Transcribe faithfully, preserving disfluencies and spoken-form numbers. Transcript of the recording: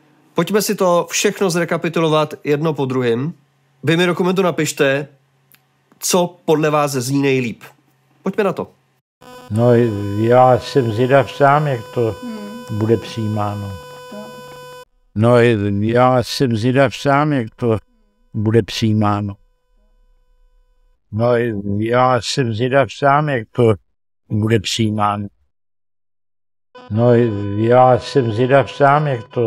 Pojďme si to všechno zrekapitulovat jedno po druhém. Vy mi do komentu napište, co podle vás zní nejlíp. Pojďme na to. No já jsem zvědav sám, jak to hmm. bude přijímáno. No já jsem zvědav sám, jak to bude přijímáno. No já jsem zvědav sám, jak to bude přijímáno. No já jsem zvědav sám, jak to